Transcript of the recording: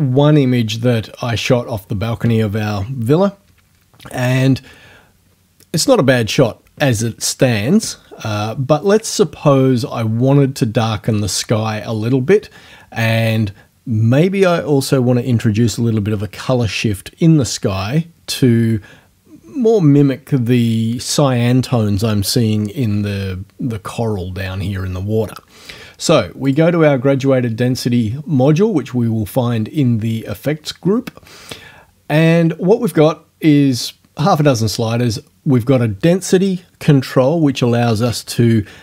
one image that I shot off the balcony of our villa, and it's not a bad shot as it stands, but let's suppose I wanted to darken the sky a little bit, and maybe I also want to introduce a little bit of a color shift in the sky to more mimic the cyan tones I'm seeing in the coral down here in the water. So we go to our graduated density module, which we will find in the effects group. And what we've got is half a dozen sliders. We've got a density control, which allows us to